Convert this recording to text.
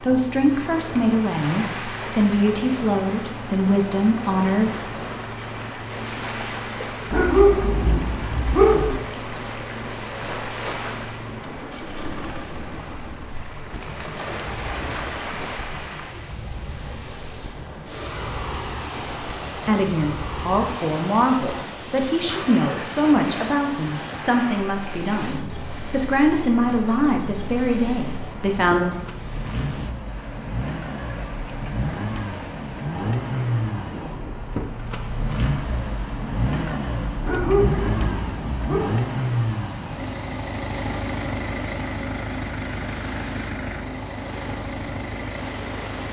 Though strength first made a way, then beauty flowed, then wisdom, honor. And again, all four marveled that he should know so much about them. Something must be done. His grandison might arrive this very day. They found themselves.